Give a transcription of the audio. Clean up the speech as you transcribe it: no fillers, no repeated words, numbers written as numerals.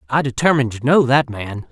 I determined to know that man.